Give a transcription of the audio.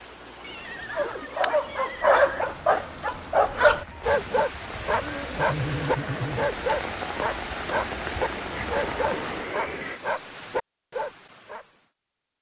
(no speech)